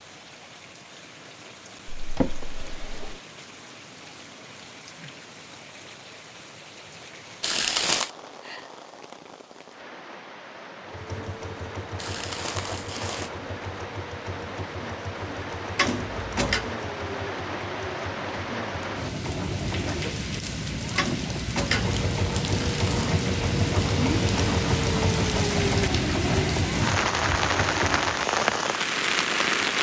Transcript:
(no speech)